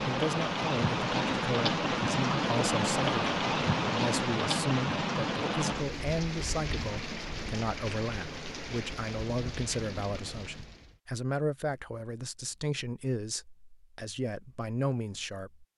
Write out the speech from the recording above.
It does not follow that the packet code is not also psychical, unless we assume that the physical and the psychical cannot overlap, which I no longer consider a valid assumption. As a matter of fact, however, this distinction is, as yet, by no means sharp,